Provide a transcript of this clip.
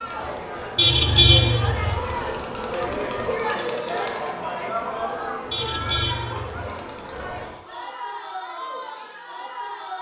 (no speech)